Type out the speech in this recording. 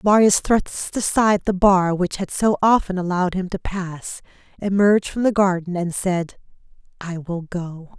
Marius thrust aside the bar which had so often allowed him to pass, emerged from the garden, and said, "I will go."